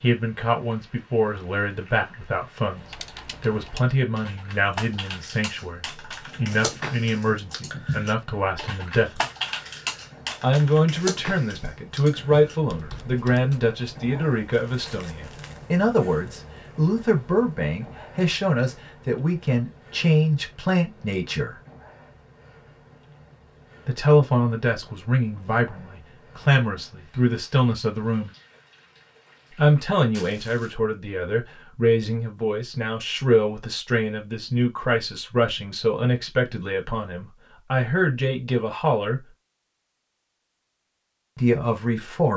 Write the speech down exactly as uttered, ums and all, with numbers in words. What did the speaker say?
He had been caught once before as Larry the Bat without funds. There was plenty of money now hidden in the sanctuary. Enough for any emergency, enough to last him indefinitely. I am going to return this packet to its rightful owner, the Grand Duchess Theodorica of Estonia. In other words, Luther Burbank has shown us that we can change plant nature. The telephone on the desk was ringing vibrantly, clamorously, through the stillness of the room. "I'm telling you, ain't I?" retorted the other, raising a voice now shrill with the strain of this new crisis rushing so unexpectedly upon him. "I heard Jake give a holler of reform